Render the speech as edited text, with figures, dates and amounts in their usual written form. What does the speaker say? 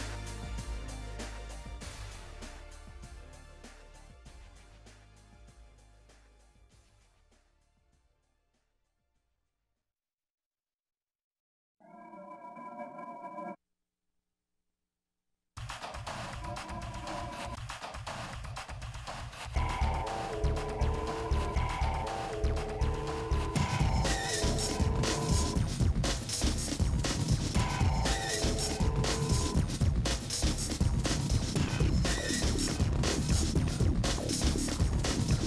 (no speech)